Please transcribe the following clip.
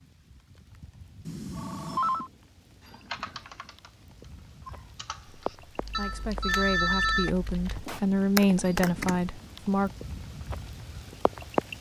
I expect the grave will have to be opened, and the remains identified.